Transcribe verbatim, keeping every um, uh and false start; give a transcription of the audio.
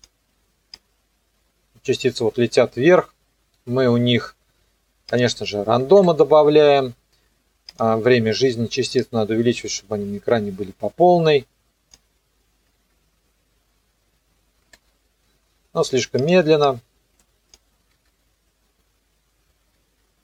частицы вот летят вверх. Мы у них, конечно же, рандома добавляем. А время жизни частиц надо увеличивать, чтобы они на экране были по полной. Но слишком медленно.